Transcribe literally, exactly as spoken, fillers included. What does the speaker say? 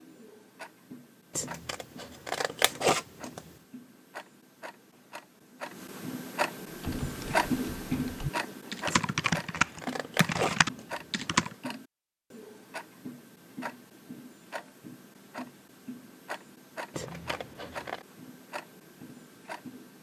(no speech)